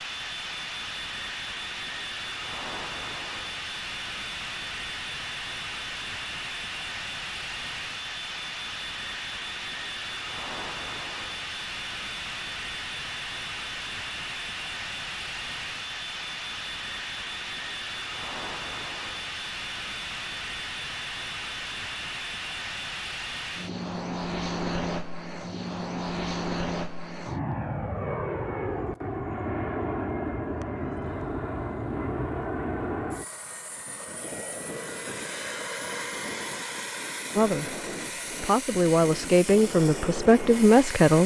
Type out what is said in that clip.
Possibly while escaping from the prospective mess kettle